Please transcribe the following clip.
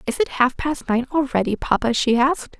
"Is it 9:30 already, Papa?" she asked.